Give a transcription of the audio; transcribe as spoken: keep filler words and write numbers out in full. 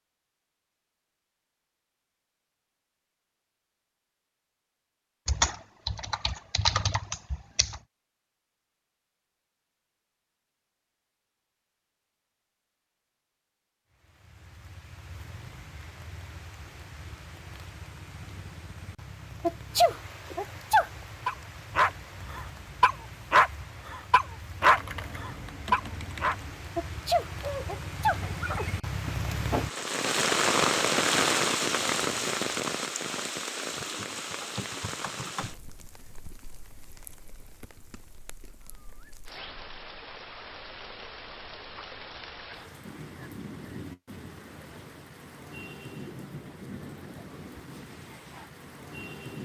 (no speech)